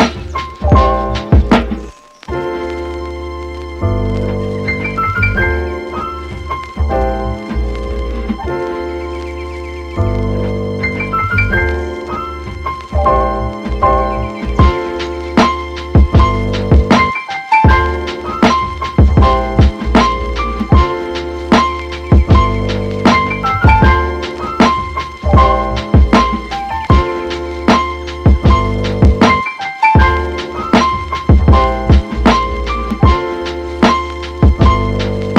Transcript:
(no speech)